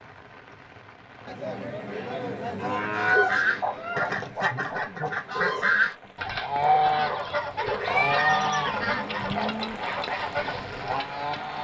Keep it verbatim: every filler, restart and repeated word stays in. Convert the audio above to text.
(no speech)